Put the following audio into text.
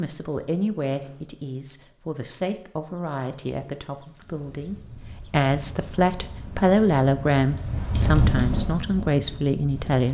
admissible anywhere it is for the sake of variety at the top of the building, as the flat parallelogram, sometimes not ungracefully in Italian,